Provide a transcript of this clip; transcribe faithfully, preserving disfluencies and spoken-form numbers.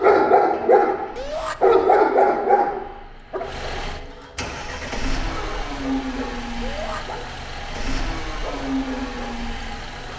(no speech)